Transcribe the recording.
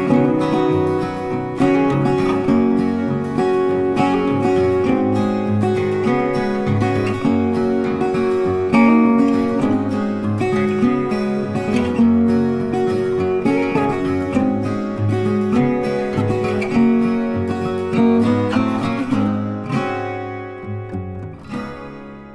(no speech)